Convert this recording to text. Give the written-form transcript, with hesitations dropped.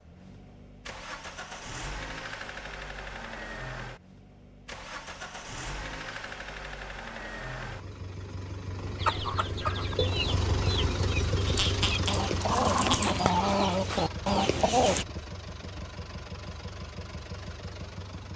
(no speech)